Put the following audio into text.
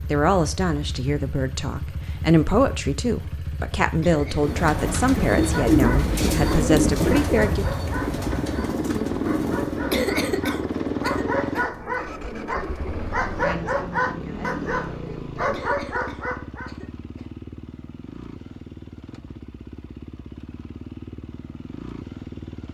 They were all astonished to hear the bird talk, and in poetry too. But Cap'n Bill told Trot that some parrots he had known had possessed a pretty fair gift.